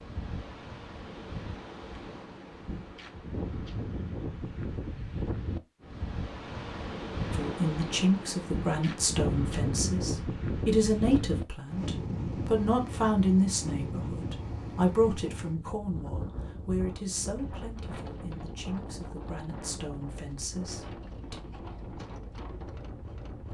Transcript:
In the chinks of the granite stone fences. It is a native plant, but not found in this neighbourhood. I brought it from Cornwall, where it is so plentiful in the chinks of the granite stone fences.